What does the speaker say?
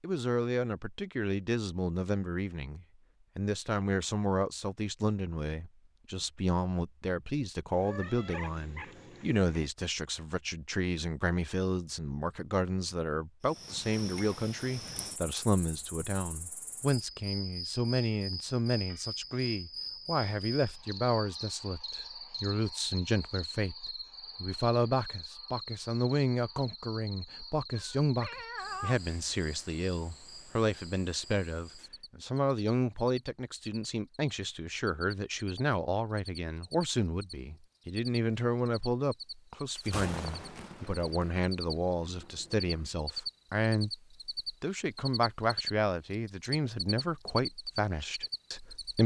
It was early on a particularly dismal November evening, and this time we were somewhere out southeast London way, just beyond what they are pleased to call the building line. You know, these districts of wretched trees and grimy fields and market gardens that are about the same to real country that a slum is to a town. Whence came ye, so many in such glee? Why have ye left your bowers desolate, your lutes and gentler fate? We follow Bacchus, Bacchus on the wing, a conquering, Bacchus, young Bacchus. He had been seriously ill. Her life had been despaired of, and somehow the young Polytechnic student seemed anxious to assure her that she was now all right again, or soon would be. He didn't even turn when I pulled up, close behind him. He put out one hand to the wall as if to steady himself. And though she had come back to actuality, the dreams had never quite vanished.